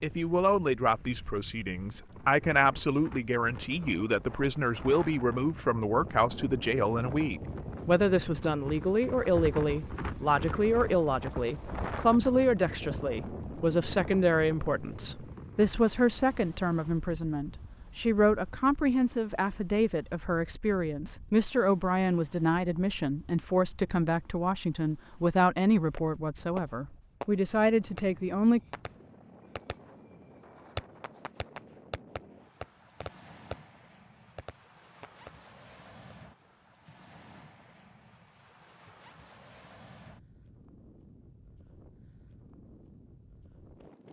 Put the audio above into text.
If you will only drop these proceedings, I can absolutely guarantee you that the prisoners will be removed from the workhouse to the jail in a week. Whether this was done legally or illegally, logically or illogically, clumsily or dexterously, was of secondary importance. This was her second term of imprisonment. She wrote a comprehensive affidavit of her experience. Mr. O'Brien was denied admission and forced to come back to Washington without any report whatsoever. We decided to take the only